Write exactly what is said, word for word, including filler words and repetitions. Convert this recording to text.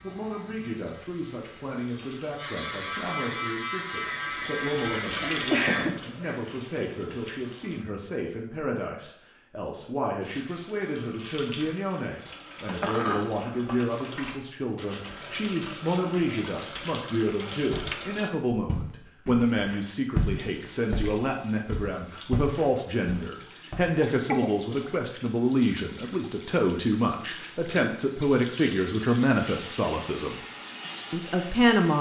Pomona Brigida, three such planning and good backgrounds like clamorously insisted that Romola must live with her and never forsake her till she had seen her safe in paradise. Else why had she persuaded her to turn Piagnone? And if Romola wanted to rear other people's children, she, Monna Brigida, must rear them too. Ineffable moment, when the man you secretly hate sends you a Latin epigram with a false gender, hendecasyllables with a questionable elision, at least a toe too much, attempts at poetic figures which are manifest solecism. Of Panama.